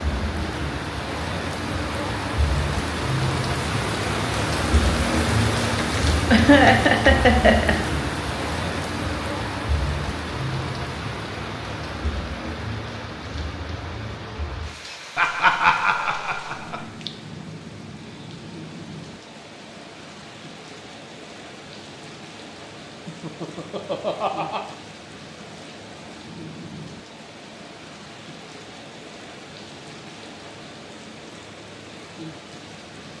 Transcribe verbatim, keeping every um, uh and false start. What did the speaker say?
(no speech)